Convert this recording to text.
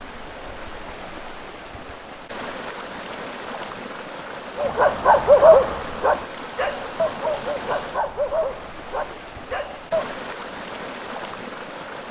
(no speech)